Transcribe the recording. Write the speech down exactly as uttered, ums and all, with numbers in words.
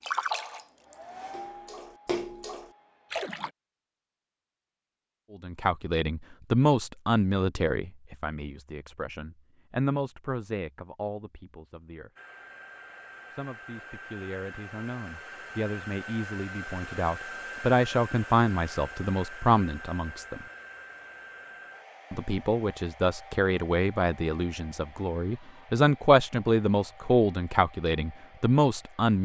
And calculating, the most unmilitary, if I may use the expression, and the most prosaic of all the peoples of the earth. Some of these peculiarities are known, the others may easily be pointed out, but I shall confine myself to the most prominent amongst them. The people which is thus carried away by the illusions of glory is unquestionably the most cold and calculating, the most unmilitary